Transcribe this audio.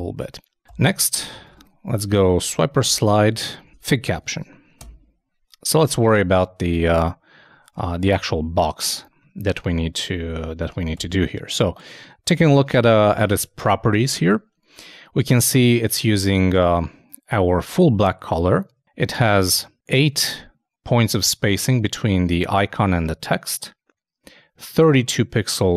little bit. Next, let's go swiper slide fig caption. So let's worry about the actual box that we need to do here. So taking a look at its properties here, we can see it's using our full black color. It has 8 points of spacing between the icon and the text, 32 pixels